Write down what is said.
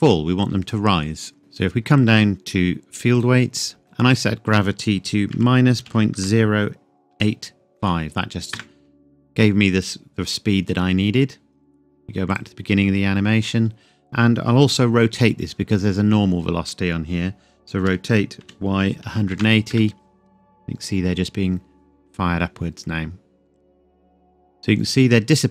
fall. We want them to rise. So if we come down to field weights and I set gravity to minus 0.085, that just gave me the speed that I needed. We go back to the beginning of the animation, and I'll also rotate this because there's a normal velocity on here. So rotate Y 180. You can see they're just being fired upwards now. So you can see they're dissipating.